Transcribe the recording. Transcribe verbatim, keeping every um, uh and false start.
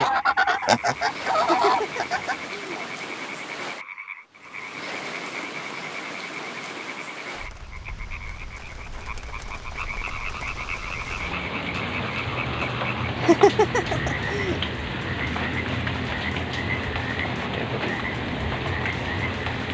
(no speech)